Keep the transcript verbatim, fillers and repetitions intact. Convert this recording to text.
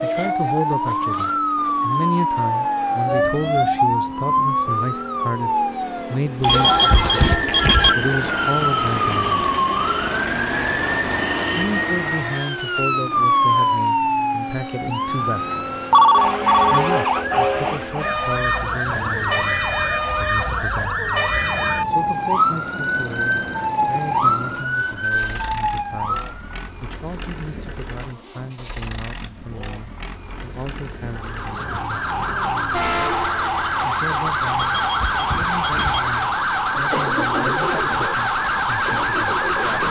I tried to hold up after that, and many a time, when they told her she was thoughtless and light-hearted, made believe to herself, but it was all a bad idea. Many stayed behind to fold up what they had made and pack it in two baskets. Oh yes, it took a short spell at the very end of the day, said Mister Picard. So the fortnight slipped away, varied by nothing but the variation of the tide, which altered Mister Pegado's times of going out and coming in, and altered Harry's engagement. Until that day, suddenly that was all, nothing but a little petition and simple.